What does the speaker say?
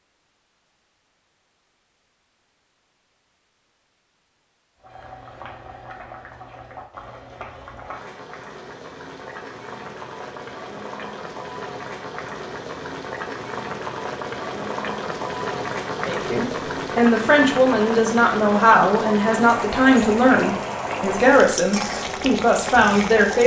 Thank you. And the French woman does not know how, and has not the time to learn. His garrison, who thus found their